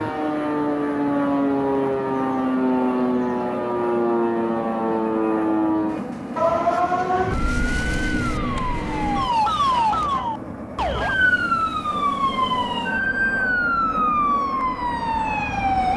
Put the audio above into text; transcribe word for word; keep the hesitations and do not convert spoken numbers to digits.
(no speech)